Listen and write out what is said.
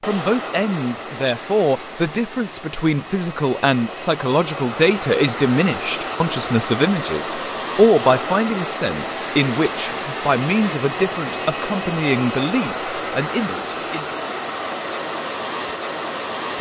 From both ends, therefore, the difference between physical and psychological data is diminished consciousness of images, or by finding a sense in which, by means of a different accompanying belief, an image